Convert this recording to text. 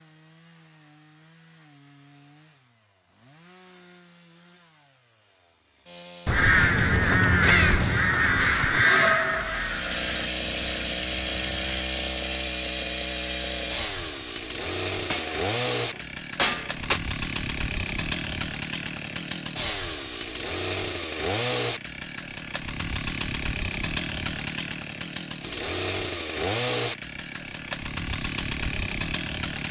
(no speech)